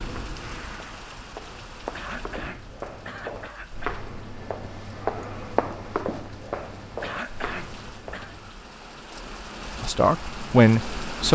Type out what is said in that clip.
Start when